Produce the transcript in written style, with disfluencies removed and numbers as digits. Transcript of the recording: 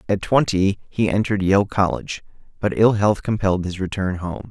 At 20, he entered Yale College, but ill health compelled his return home.